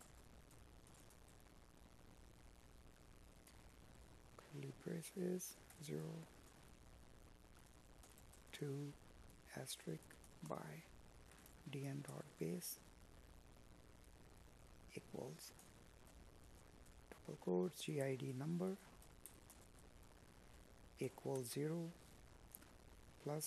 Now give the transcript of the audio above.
Curly brace is 0, 2 asterisk by dn dot base equals double quotes GID number equals 0 plus